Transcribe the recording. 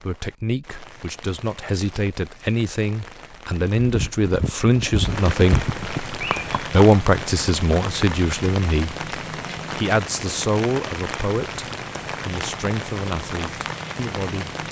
a technique which does not hesitate at anything, and an industry that flinches at nothing. No one practices more assiduously than he. He adds the soul of a poet and the strength of an athlete in the body